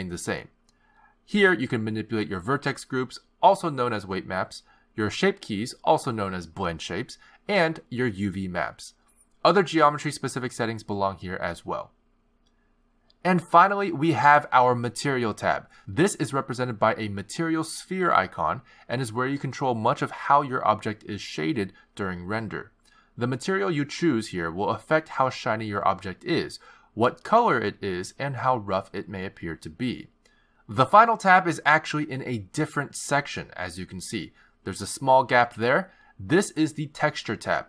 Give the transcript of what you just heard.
the same. Here you can manipulate your vertex groups, also known as weight maps, your shape keys, also known as blend shapes, and your UV maps. Other geometry-specific settings belong here as well. And finally, we have our Material tab. This is represented by a material sphere icon and is where you control much of how your object is shaded during render. The material you choose here will affect how shiny your object is, what color it is, and how rough it may appear to be. The final tab is actually in a different section, as you can see. There's a small gap there. This is the Texture tab.